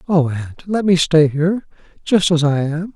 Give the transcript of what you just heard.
Oh, Aunt, let me stay here, just as I am.